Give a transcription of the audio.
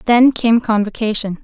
Then came convocation.